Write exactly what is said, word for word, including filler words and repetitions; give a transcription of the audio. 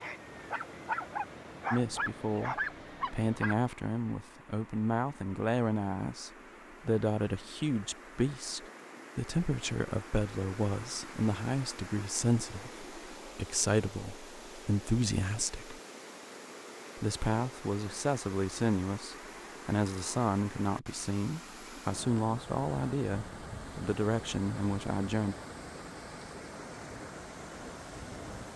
missed before, panting after him with open mouth and glaring eyes. There darted a huge beast. The temperature of Bedloe was, in the highest degree, sensitive, excitable, enthusiastic. This path was excessively sinuous, and as the sun could not be seen, I soon lost all idea of the direction in which I journeyed.